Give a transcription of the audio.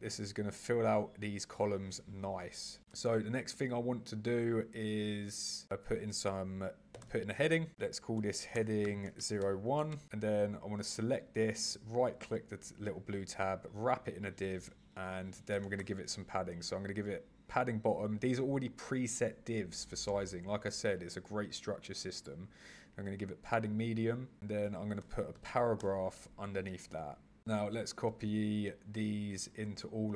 This is going to fill out these columns nice. So the next thing I want to do is put in a heading. Let's call this heading 01. And then I want to select this, right click the little blue tab, wrap it in a div, and then we're going to give it some padding. So I'm going to give it padding bottom. These are already preset divs for sizing. Like I said, it's a great structure system. I'm going to give it padding medium, and then I'm going to put a paragraph underneath that. Now let's copy these into all